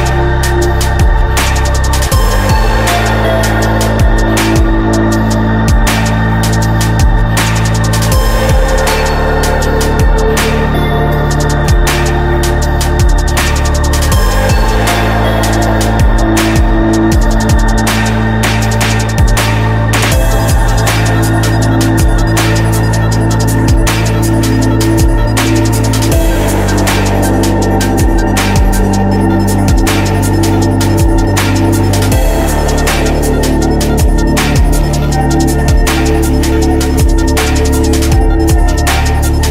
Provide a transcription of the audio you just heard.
(no speech)